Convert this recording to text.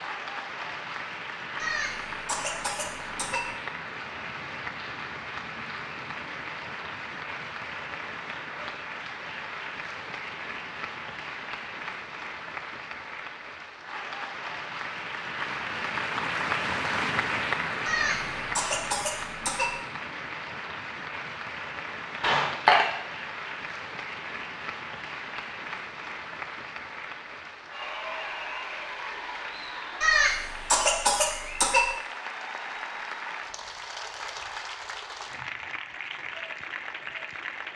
(no speech)